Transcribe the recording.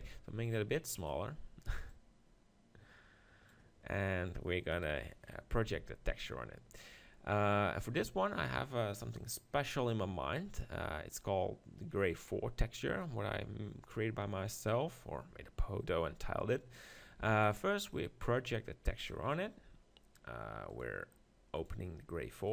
So make it a bit smaller. And we're gonna project the texture on it. For this one, I have something special in my mind. It's called the Gray 4 texture, what I created by myself, or made a photo and tiled it. First, we project the texture on it. We're opening the Gray 4.